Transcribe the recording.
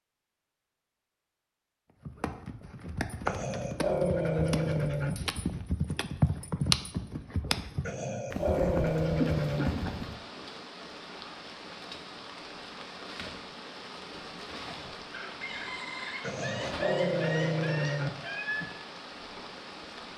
(no speech)